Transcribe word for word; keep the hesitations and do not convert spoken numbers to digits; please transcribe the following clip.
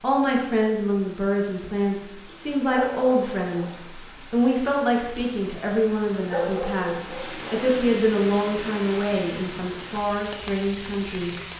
All my friends among the birds and plants seemed like old friends, and we felt like speaking to every one of them as we passed, as if we had been a long time away in some far, strange country